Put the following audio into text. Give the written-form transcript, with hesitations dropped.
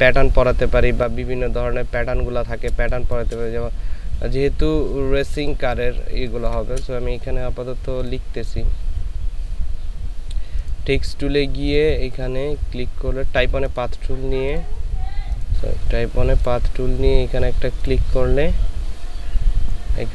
pattern পরাতে পারি বা বিভিন্ন ধরনের প্যাটার্নগুলো থাকে প্যাটার্ন পরাতে পারি যেমন যেহেতু রেসিং কারের এগুলো হবে সো আমি এখানে আপাতত লিখতেছি টেক্সট টুলে গিয়ে এখানে ক্লিক করলে টাইপ অনে পাথ টুল নিয়ে এখানে একটা ক্লিক করলে